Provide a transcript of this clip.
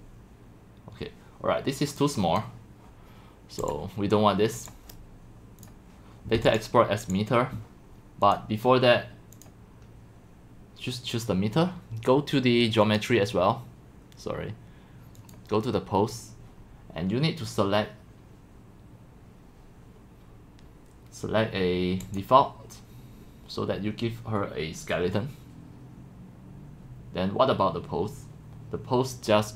Okay, alright, this is too small, so we don't want this. Data export as meter, but before that, just choose the meter. Go to the geometry as well. Sorry. Go to the pose, and you need to select a default so that you give her a skeleton. Then what about the pose? The pose just